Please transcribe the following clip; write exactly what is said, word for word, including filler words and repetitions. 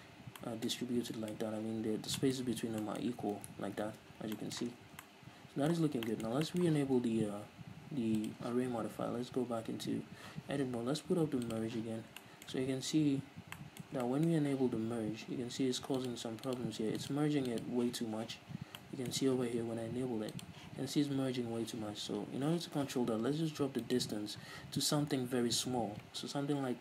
uh, distributed like that. I mean, the, the spaces between them are equal like that, as you can see. So that is looking good. Now let's re-enable the uh, the array modifier. Let's go back into edit mode. Let's put up the merge again. So you can see that when we enable the merge, you can see it's causing some problems here. It's merging it way too much. You can see over here when I enable it, you can see it's merging way too much. So in order to control that, let's just drop the distance to something very small. So something like